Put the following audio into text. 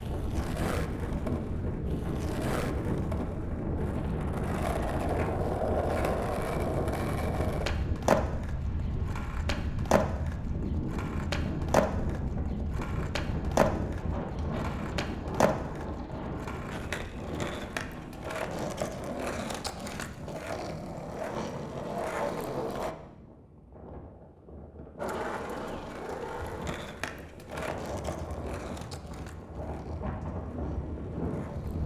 (no speech)